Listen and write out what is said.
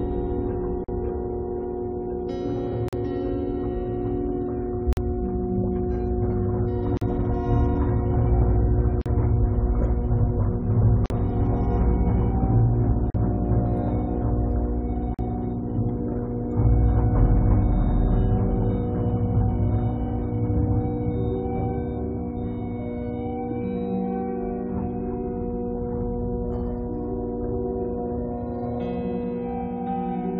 (no speech)